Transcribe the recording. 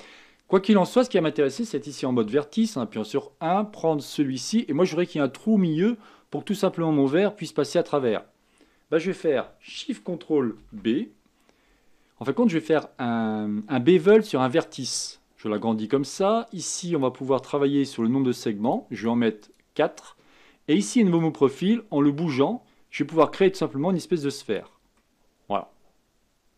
Quoi qu'il en soit, ce qui va m'intéresser, c'est ici en mode vertice, hein, puis sur 1, prendre celui-ci, et moi je voudrais qu'il y ait un trou au milieu pour que tout simplement mon verre puisse passer à travers. Ben, je vais faire Shift-Ctrl-B. En fin de compte, je vais faire un bevel sur un vertice. Je l'agrandis comme ça. Ici, on va pouvoir travailler sur le nombre de segments. Je vais en mettre 4. Et ici, un nouveau mot profil, en le bougeant, je vais pouvoir créer tout simplement une espèce de sphère. Voilà.